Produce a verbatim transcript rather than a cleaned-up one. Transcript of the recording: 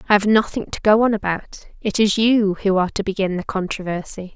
I have nothing to go on about. It is you who are to begin the controversy.